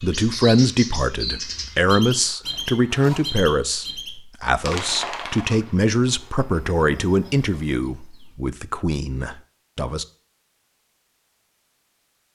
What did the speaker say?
The two friends departed, Aramis to return to Paris, Athos to take measures preparatory to an interview with the Queen.